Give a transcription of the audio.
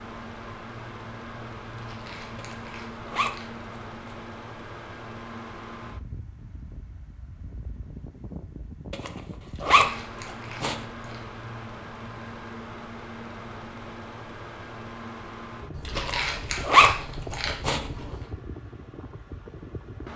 (no speech)